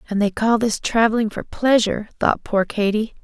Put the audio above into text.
"And they call this traveling for pleasure," thought poor Katy.